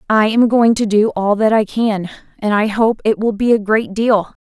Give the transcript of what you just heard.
I am going to do all that I can, and I hope it will be a great deal.